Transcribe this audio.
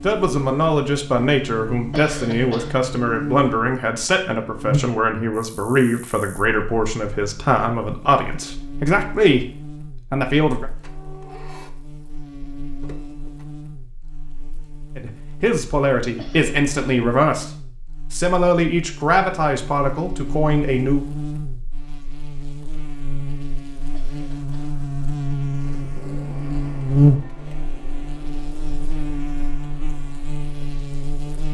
Ted was a monologist by nature, whom destiny, with customary blundering, had set in a profession wherein he was bereaved for the greater portion of his time of an audience. Exactly! And the field of... His polarity is instantly reversed. Similarly, each gravitized particle, to coin a new...